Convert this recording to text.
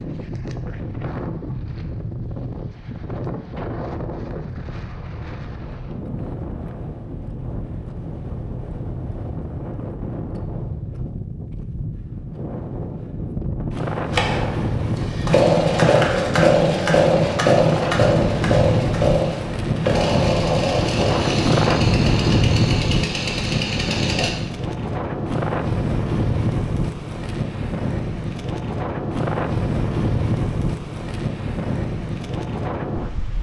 (no speech)